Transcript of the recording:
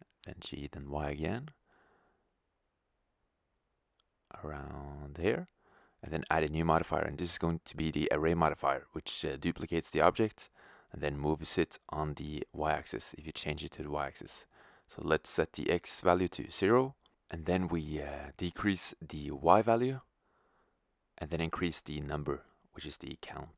then G, then Y again, around here, and then add a new modifier, and this is going to be the array modifier, which duplicates the object and then moves it on the y-axis if you change it to the y-axis. So let's set the x value to 0, and then we decrease the y value and then increase the number, which is the count.